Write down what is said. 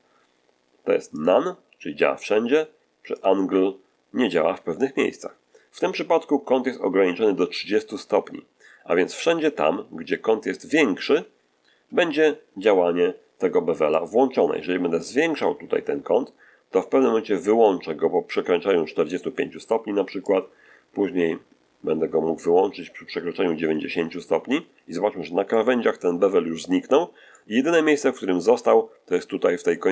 To jest none, czyli działa wszędzie, że angle nie działa w pewnych miejscach. W tym przypadku kąt jest ograniczony do 30 stopni, a więc wszędzie tam, gdzie kąt jest większy, będzie działanie tego bewela włączone. Jeżeli będę zwiększał tutaj ten kąt, to w pewnym momencie wyłączę go po przekraczaniu 45 stopni na przykład. Później będę go mógł wyłączyć przy przekroczeniu 90 stopni i zobaczmy, że na krawędziach ten bewel już zniknął. Jedyne miejsce, w którym został, to jest tutaj w tej końcu.